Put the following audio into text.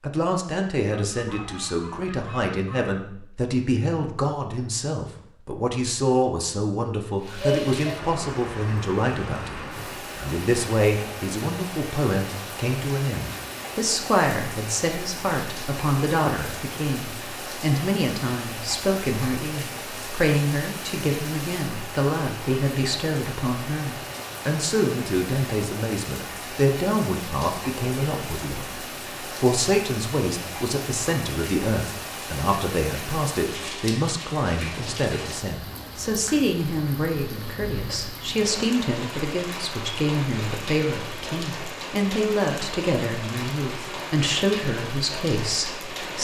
At last Dante had ascended to so great a height in heaven that he beheld God himself, but what he saw was so wonderful that it was impossible for him to write about it. And in this way his wonderful poem came to an end. This squire had set his heart upon the daughter of the king, and many a time spoke in her ear, praying her to give him again the love he had bestowed upon her. And soon, to Dante's amazement, their downward path became an upward one. For Satan's waste was at the center of the earth, and after they had passed it, they must climb instead of descend. So seeing him brave and courteous, she esteemed him for the gifts which gained him the favor of the king. And they loved together in their youth, and showed her his case,